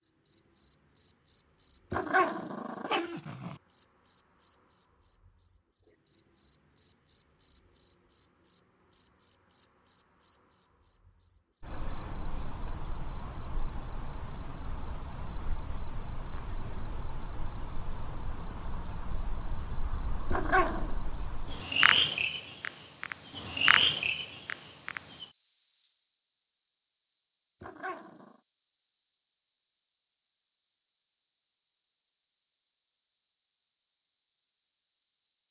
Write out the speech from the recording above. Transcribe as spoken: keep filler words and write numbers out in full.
(no speech)